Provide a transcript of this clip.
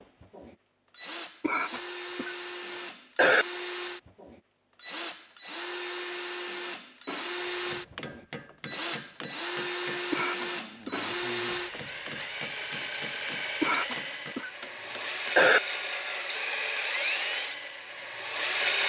(no speech)